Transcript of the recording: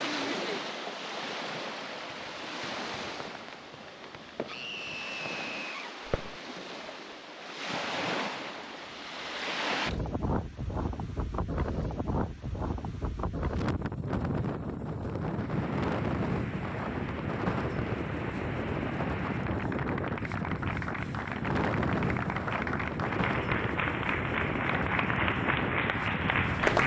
(no speech)